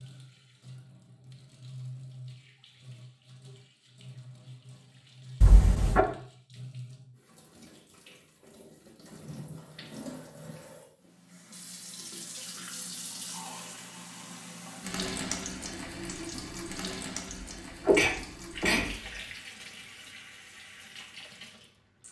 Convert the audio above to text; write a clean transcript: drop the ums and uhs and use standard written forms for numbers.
(no speech)